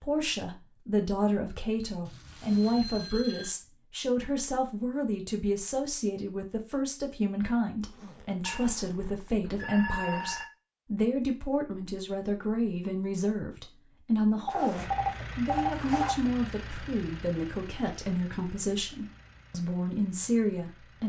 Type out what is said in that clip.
Portia, the daughter of Cato and wife of Brutus, showed herself worthy to be associated with the first of humankind, and trusted with the fate of empires. Their deportment is rather grave and reserved, and on the whole they have much more of the prude than the coquette in their composition. Born in Syria, and